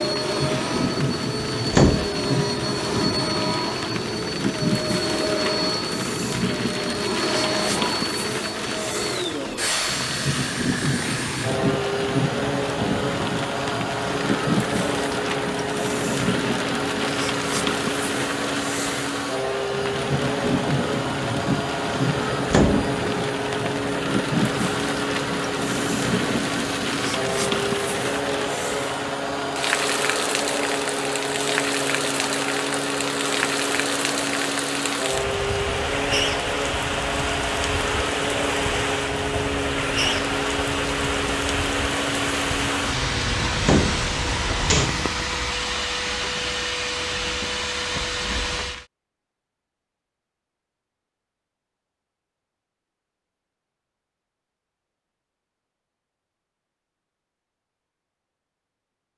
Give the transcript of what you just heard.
(no speech)